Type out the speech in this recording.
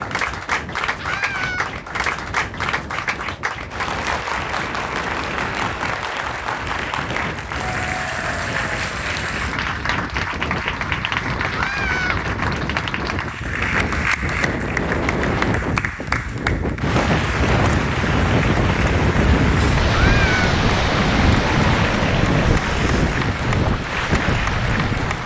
(no speech)